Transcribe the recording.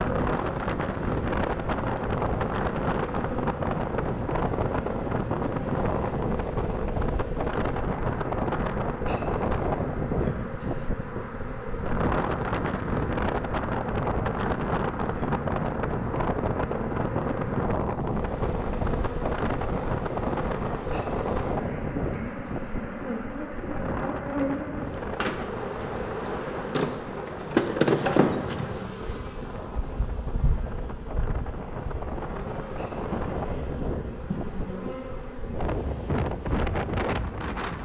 (no speech)